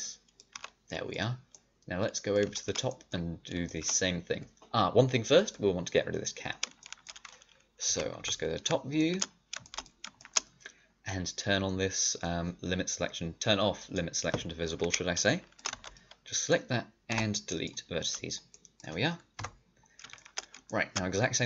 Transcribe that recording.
There we are. Now let's go over to the top and do the same thing. One thing first, we'll want to get rid of this cap. So I'll just go to the top view and turn on this limit selection, turn off limit selection to visible, should I say. Just select that and delete vertices. There we are. Right, now exact same